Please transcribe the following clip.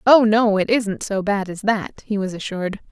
"Oh no, it isn't so bad as that," he was assured.